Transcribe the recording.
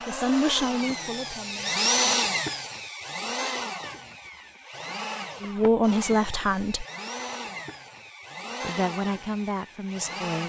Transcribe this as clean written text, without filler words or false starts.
The sun was shining full upon them. He wore on his left hand that when I come back from this voyage,